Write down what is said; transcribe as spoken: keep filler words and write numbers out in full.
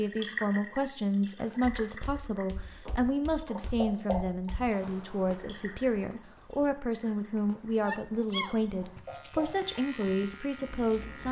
these formal questions as much as possible, and we must abstain from them entirely towards a superior, or a person with whom we are but little acquainted, for such inquiries presuppose some